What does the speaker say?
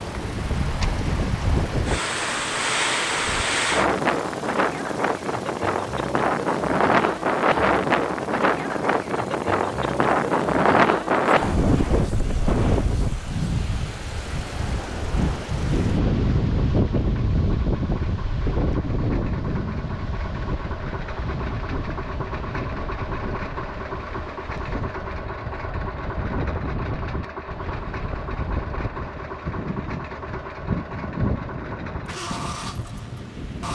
(no speech)